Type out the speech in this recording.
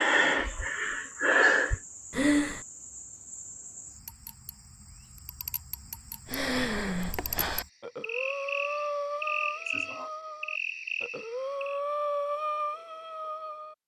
(no speech)